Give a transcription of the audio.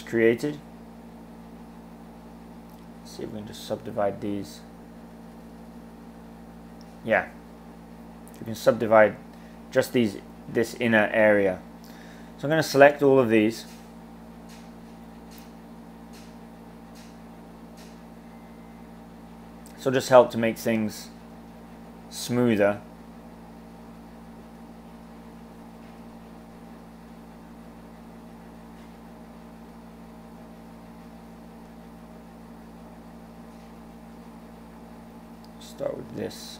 created. Let's see if we can just subdivide these. Yeah, you can subdivide just this inner area. So I'm going to select all of these. So just help to make things smoother. Start with this.